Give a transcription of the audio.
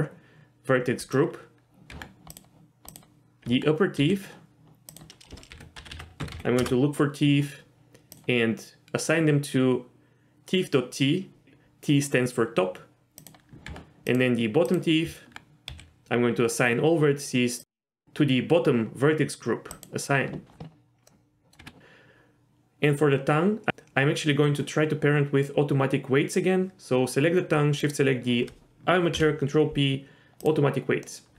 vertex group, the upper teeth. I'm going to look for teeth and assign them to teeth.t. T stands for top. And then the bottom teeth, I'm going to assign all vertices to the bottom vertex group, assign. And for the tongue, I'm actually going to try to parent with automatic weights again. So select the tongue, shift select the armature, Control P, automatic weights.